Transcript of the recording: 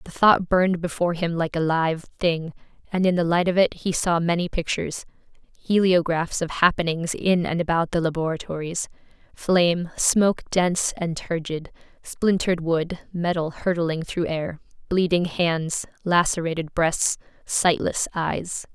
The thought burned before him like a live thing, and in the light of it he saw many pictures, heliographs of happenings in and about the laboratories. Flame, smoke dense and turgid, splintered wood, metal hurtling through air, bleeding hands, lacerated breasts, sightless eyes.